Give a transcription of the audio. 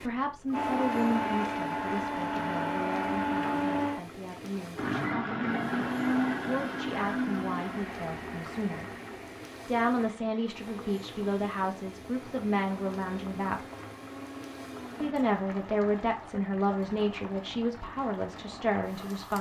Perhaps some subtle woman instinct would have spoken her on the afternoon. Or did she ask him why he had failed no sooner? Down on the sandy strip of beach below the houses, groups of men were lounging about. Than ever that there were depths in her lover's nature that she was powerless to stir and to respond.